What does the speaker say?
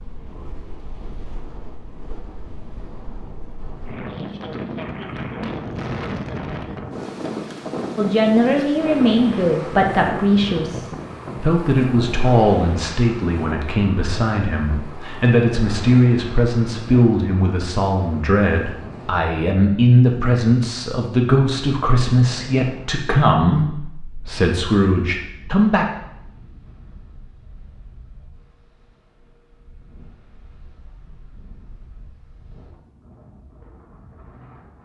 Generally remained good, but capricious. Felt that it was tall and stately when it came beside him, and that its mysterious presence filled him with a solemn dread. I am in the presence of the ghost of Christmas yet to come, said Scrooge. Come back.